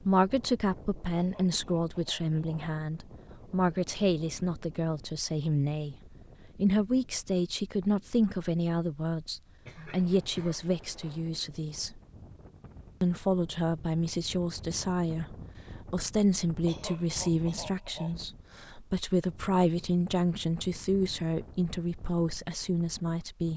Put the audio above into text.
Margaret took up a pen and scrawled with trembling hand. Margaret Hale is not the girl to say him nay. In her weak state she could not think of any other words, and yet she was vexed to use these. And followed her by Mrs. Shaw's desire, ostensibly to receive instructions, but with a private injunction to soothe her into repose as soon as might be.